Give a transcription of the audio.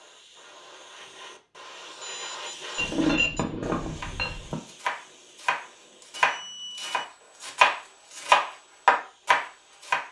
(no speech)